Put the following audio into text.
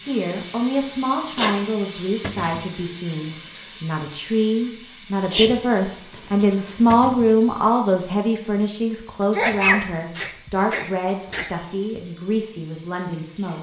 Here, only a small triangle of blue sky could be seen. Not a tree, not a bit of earth, and in the small room all those heavy furnishings close around her, dark red, stuffy, and greasy with London smoke.